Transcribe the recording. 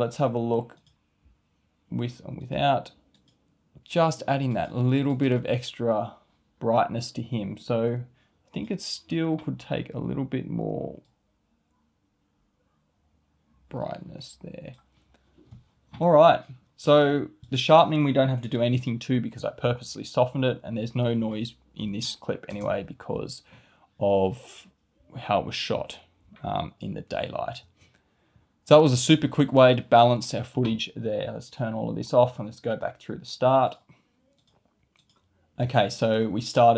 Let's have a look with and without. Just adding that little bit of extra brightness to him. So I think it still could take a little bit more brightness there. All right, so the sharpening we don't have to do anything to because I purposely softened it, and there's no noise in this clip anyway because of how it was shot in the daylight. So that was a super quick way to balance our footage there. Let's turn all of this off and let's go back through the start. Okay, so we started